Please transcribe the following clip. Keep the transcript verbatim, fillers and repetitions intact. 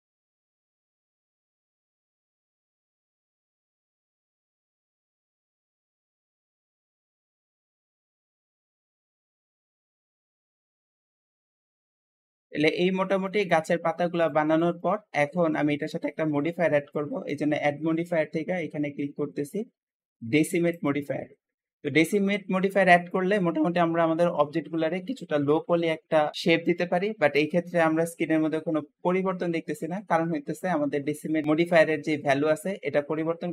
এলে এই মোটামুটি গাছের পাতাগুলা বানানোর পর এখন আমি এটার সাথে একটা মডিফায়ার অ্যাড করব। এই জন্য অ্যাড মডিফায়ার থেকে এখানে ক্লিক করতেছি ডেসিমেট মডিফায়ার। তো ডেসিমেট মডিফায়ার অ্যাড করলে মোটামুটি আমরা আমাদের অবজেক্টগুলারে কিছুটা লো পলি একটা শেপ দিতে পারি, বাট এই ক্ষেত্রে আমরা স্ক্রিনের মধ্যে কোনো পরিবর্তন দেখতেছি না, কারণ হইতেছে আমাদের ডেসিমেট মডিফায়ারের যে ভ্যালু আছে এটা পরিবর্তন